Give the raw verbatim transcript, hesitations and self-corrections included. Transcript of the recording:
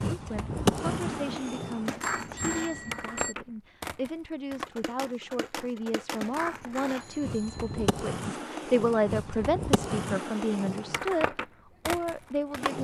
conflict, conversation becomes tedious and gossiping. If introduced without a short previous remark, one of two things will take place. They will either prevent the speaker from being understood, or they will give